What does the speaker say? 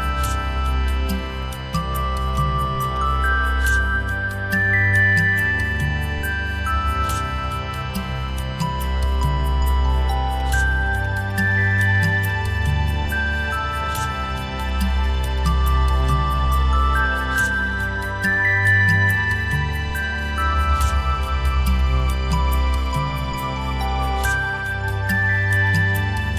(no speech)